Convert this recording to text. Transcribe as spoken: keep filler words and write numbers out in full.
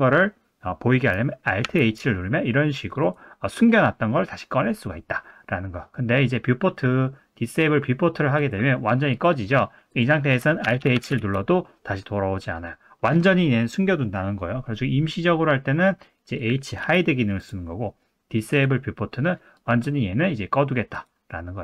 거를 어, 보이게 하려면 알트 에이치를 누르면 이런 식으로 어, 숨겨놨던 걸 다시 꺼낼 수가 있다라는 거. 근데 이제 뷰포트 디세이블 뷰포트를 하게 되면 완전히 꺼지죠. 이 상태에서는 알트 에이치를 눌러도 다시 돌아오지 않아요. 완전히 얘는 숨겨둔다는 거예요. 그래서 임시적으로 할 때는 이제 H 하이드 기능을 쓰는 거고, 디세이블 뷰포트는 완전히 얘는 이제 꺼두겠다라는 거예요.